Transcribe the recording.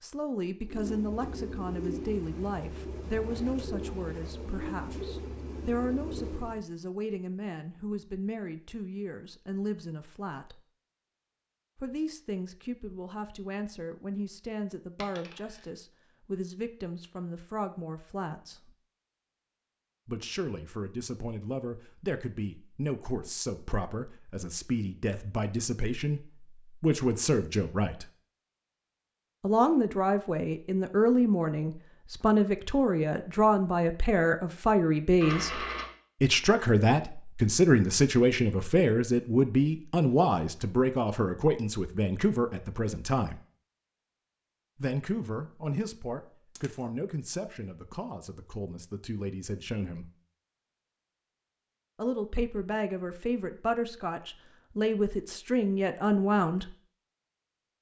Slowly, because in the lexicon of his daily life there was no such word as perhaps. There are no surprises awaiting a man who has been married 2 years and lives in a flat. For these things Cupid will have to answer when he stands at the bar of justice with his victims from the Frogmore Flats. But surely for a disappointed lover there could be no course so proper as a speedy death by dissipation, which would serve Joe right. Along the driveway in the early morning spun a victoria drawn by a pair of fiery bays. It struck her that, considering the situation of affairs, it would be unwise to break off her acquaintance with Vancouver at the present time. Vancouver, on his part, could form no conception of the cause of the coldness the two ladies had shown him. A little paper bag of her favorite butterscotch lay with its string yet unwound.